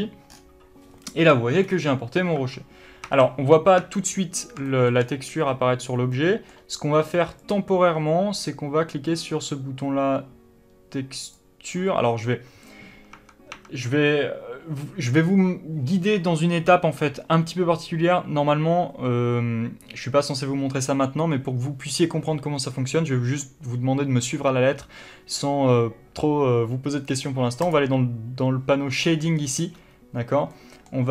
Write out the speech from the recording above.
Et là, vous voyez que j'ai importé mon rocher. Alors, on ne voit pas tout de suite la texture apparaître sur l'objet. Ce qu'on va faire temporairement, c'est qu'on va cliquer sur ce bouton-là, texture. Alors, je vais vous guider dans une étape en fait un petit peu particulière. Normalement, je ne suis pas censé vous montrer ça maintenant, mais pour que vous puissiez comprendre comment ça fonctionne, je vais juste vous demander de me suivre à la lettre sans trop vous poser de questions pour l'instant. On va aller dans le panneau Shading ici, d'accord ? On